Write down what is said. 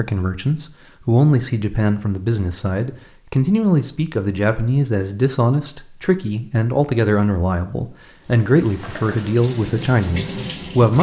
American merchants, who only see Japan from the business side, continually speak of the Japanese as dishonest, tricky, and altogether unreliable, and greatly prefer to deal with the Chinese, who have much